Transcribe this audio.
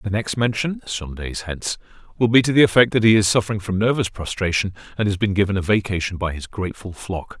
The next mention, some days hence, will be to the effect that he is suffering from nervous prostration and has been given a vacation by his grateful flock.